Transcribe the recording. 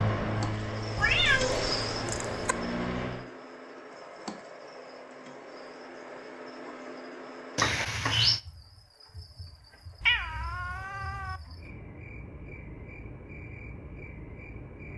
(no speech)